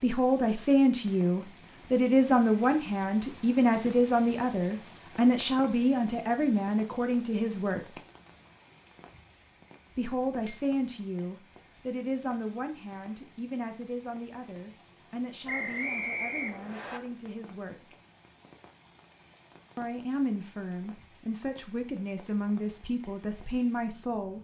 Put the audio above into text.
Behold, I say unto you, that it is on the one hand even as it is on the other: and it shall be unto every man according to his work. Behold, I say unto you, that it is on the one hand even as it is on the other: and it shall be unto every man according to his work. For I am infirm, and such wickedness among this people doth pain my soul.